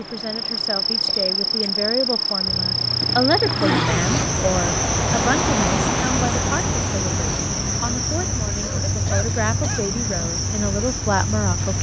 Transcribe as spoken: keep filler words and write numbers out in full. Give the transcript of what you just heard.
She presented herself each day with the invariable formula, "A letter for you, ma'am," or "A bundle, miss, down by the park was delivered." On the fourth morning, it was a photograph of baby Rose in a little flat morocco